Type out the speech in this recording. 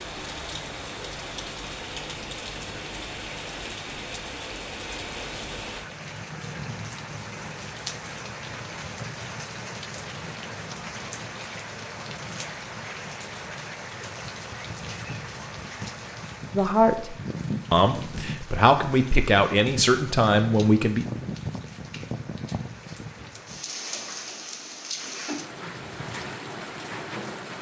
The heart. But how can we pick out any certain time when we can be...